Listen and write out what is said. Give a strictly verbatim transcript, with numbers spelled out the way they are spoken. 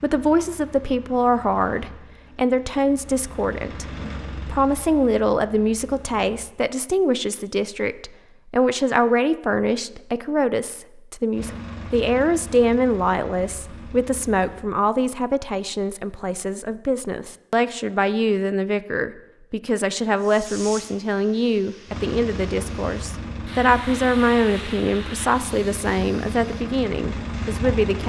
But the voices of the people are hard, and their tones discordant, promising little of the musical taste that distinguishes the district and which has already furnished a Carotis to the music. The air is dim and lightless with the smoke from all these habitations and places of business. Lectured by you than the vicar, because I should have less remorse in telling you, at the end of the discourse, that I preserve my own opinion precisely the same as at the beginning, as would be the case